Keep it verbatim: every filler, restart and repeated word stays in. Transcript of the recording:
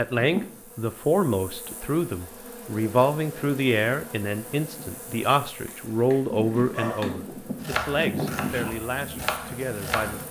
At length the foremost threw them, revolving through the air. In an instant the ostrich rolled over and over, its legs fairly lashed together by the